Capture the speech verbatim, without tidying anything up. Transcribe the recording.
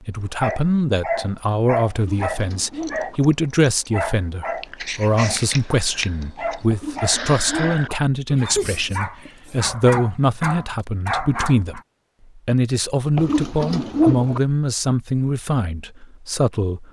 It would happen that an hour after the offense he would address the offender or answer some question with distrustful and candid in expression, as though nothing had happened between them. And it is often looked upon among them as something refined, subtle,